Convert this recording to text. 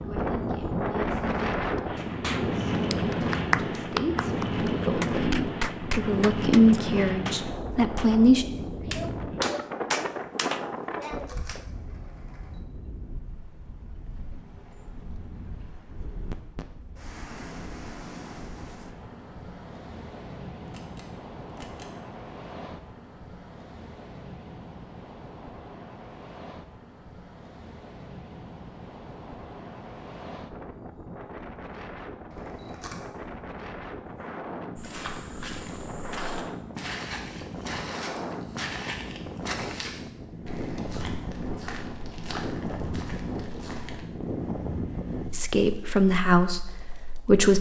When gameplays athletes voting for the looking carriage that planish escape from the house, which was